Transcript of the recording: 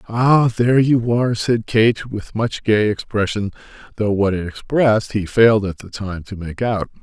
"Ah, there you are," said Kate, with much gay expression, though what it expressed he failed at the time to make out.